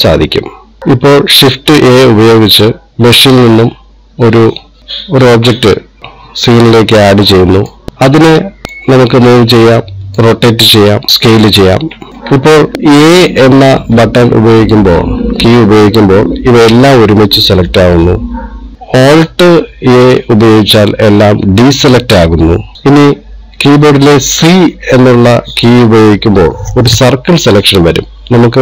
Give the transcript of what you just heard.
സാധിക്കും. ഇപ്പോൾ shift A ഉപയോഗിച്ച് മെഷിൽ നിന്നും ഒരു ഒബ്ജക്റ്റ് സീനിലേക്ക് ആഡ് ചെയ്യുന്നു. അതിനെ നമുക്ക് മൂവ് ചെയ്യാം, റൊട്ടേറ്റ് ചെയ്യാം, സ്കെയിൽ ചെയ്യാം. ഇപ്പോൾ എ എന്ന ബട്ടൺ ഉപയോഗിക്കുമ്പോൾ, കീ ഉപയോഗിക്കുമ്പോൾ ഇവയെല്ലാം ഒരുമിച്ച് സെലക്ട് ആവുന്നു. ഓൾട്ട് എ ഉപയോഗിച്ചാൽ എല്ലാം ഡീസെലക്ട് ആകുന്നു. ഇനി കീബോർഡിലെ സി എന്നുള്ള കീ ഉപയോഗിക്കുമ്പോൾ ഒരു സർക്കിൾ സെലക്ഷൻ വരും. നമുക്ക്